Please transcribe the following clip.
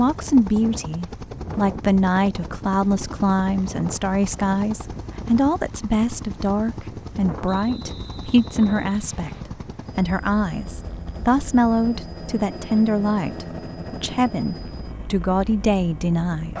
walks in beauty, like the night of cloudless climes and starry skies, and all that's best of dark and bright peeps in her aspect, and her eyes, thus mellowed to that tender light which heaven to gaudy day denies.